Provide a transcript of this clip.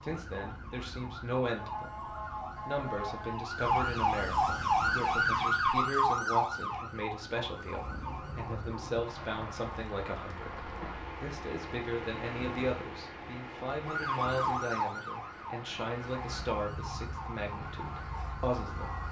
Since then, there seems no end to them. Numbers have been discovered in America, where Professors Peters and Watson have made a specialty of, and have themselves found something like 100. Vesta is bigger than any of the others, being 500 miles in diameter, and shines like a star of the 6th magnitude. Causes them,